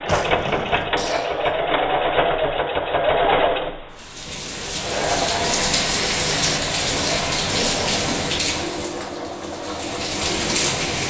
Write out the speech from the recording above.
(no speech)